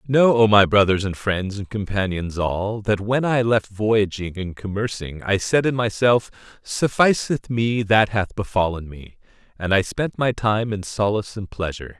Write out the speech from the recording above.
Know, O my brothers and friends and companions all, that when I left voyaging and commercing, I said in myself, Sufficeth me that hath befallen me, and I spent my time in solace and pleasure.